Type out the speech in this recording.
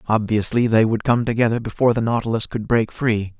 Obviously, they would come together before the Nautilus could break free.